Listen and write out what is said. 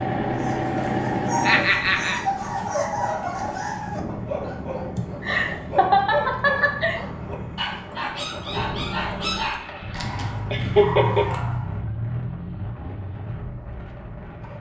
(no speech)